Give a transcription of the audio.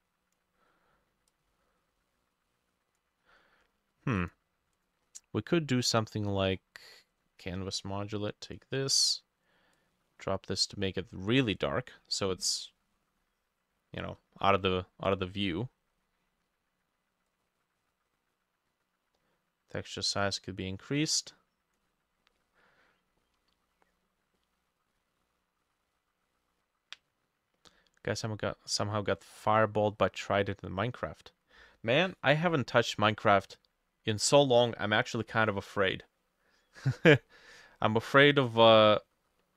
We could do something like canvas modulate, take this, drop this to make it really dark, so it's, you know, out of the view. Texture size could be increased. Guys, somehow got fireballed by Trident in Minecraft. Man, I haven't touched Minecraft in so long, I'm actually kind of afraid. I'm afraid of